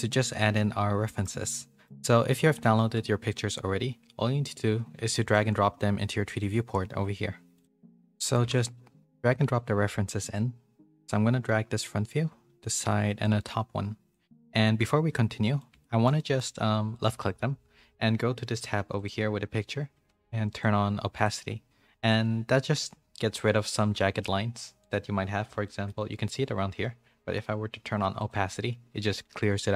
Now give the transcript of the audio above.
to just add in our references. So if you have downloaded your pictures already, all you need to do is to drag and drop them into your 3D viewport over here. So just drag and drop the references in. So I'm going to drag this front view, the side, and the top one. And before we continue, I want to just left click them and go to this tab over here with a picture and turn on opacity. And that just gets rid of some jagged lines that you might have. For example, you can see it around here, but if I were to turn on opacity, it just clears it